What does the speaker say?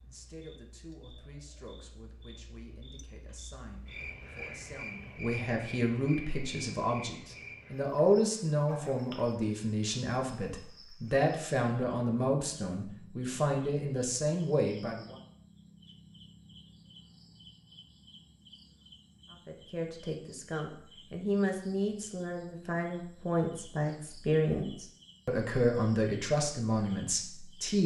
Instead of the 2 or 3 strokes with which we indicate a sign for a sound, we have here root pitches of objects. In the oldest known form of the Phoenician alphabet, that found on the milestone, we find it in the same way but care to take the skunk, and he must needs learn the finer points by experience. Occur on the Etruscan monuments. T